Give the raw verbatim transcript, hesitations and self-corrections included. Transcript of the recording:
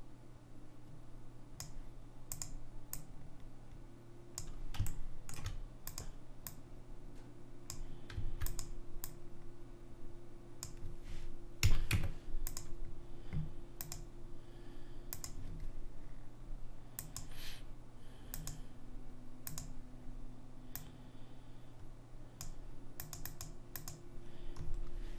(no speech)